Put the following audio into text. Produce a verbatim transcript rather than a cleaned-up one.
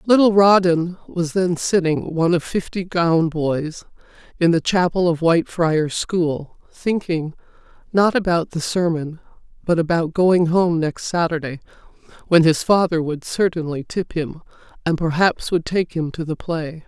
Little Rawdon was then sitting, one of fifty gown boys, in the chapel of Whitefriars School, thinking not about the sermon, but about going home next Saturday, when his father would certainly tip him, and perhaps would take him to the play.